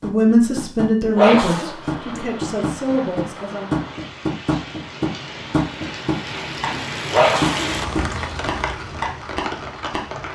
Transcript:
The women suspended their labors to catch such syllables as a